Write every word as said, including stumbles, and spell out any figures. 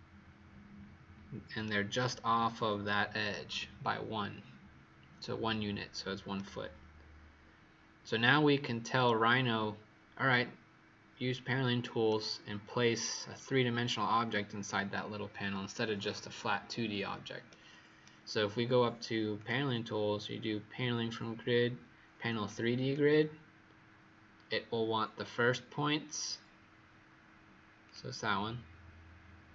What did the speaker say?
and they're just off of that edge by one. So one unit, so it's one foot. So now we can tell Rhino, alright, use Paralleling Tools and place a three-dimensional object inside that little panel instead of just a flat two D object. So if we go up to Paralleling Tools, you do Paneling from Grid, Panel three D Grid, it will want the first points, so it's that one,